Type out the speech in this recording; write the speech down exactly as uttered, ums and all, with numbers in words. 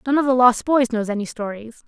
None of the lost boys knows any stories.